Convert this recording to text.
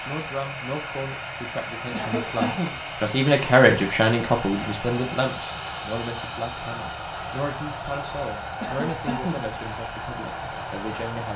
No drum, no cornet to attract the attention of his clients. Not even a carriage of shining copper with resplendent lamps, no ornamented glass panels, nor a huge parasol, nor anything whatever to impress the public, as they generally have.